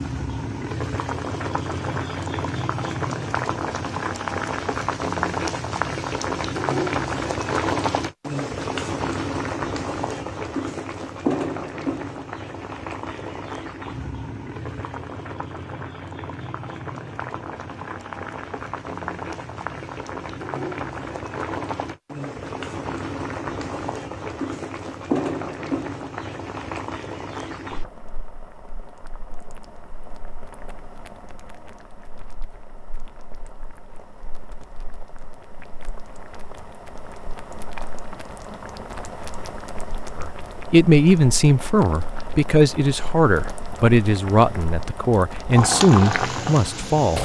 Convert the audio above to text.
It may even seem firmer because it is harder, but it is rotten at the core and soon must fall.